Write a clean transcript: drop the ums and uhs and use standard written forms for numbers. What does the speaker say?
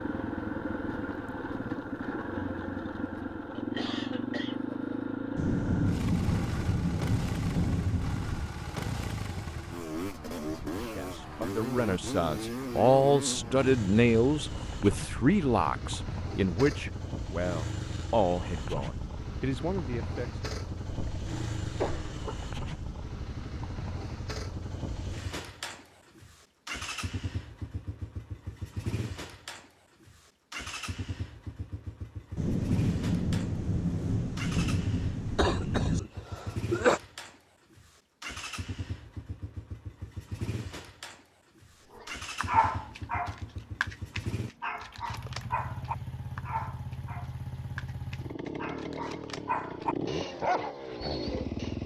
Of the Renaissance, all studded nails with 3 locks, in which, well, all had gone. It is one of the effects.